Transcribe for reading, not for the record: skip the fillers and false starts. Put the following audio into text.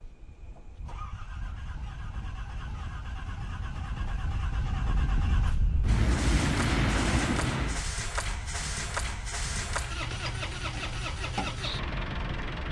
(no speech)